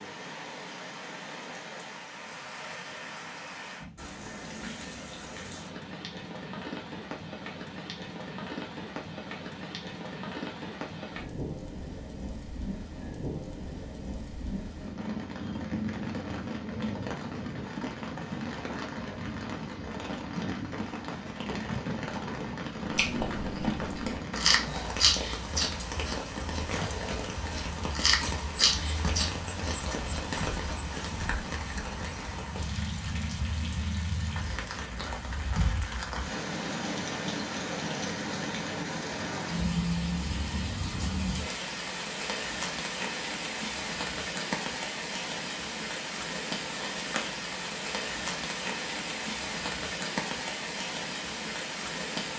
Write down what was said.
(no speech)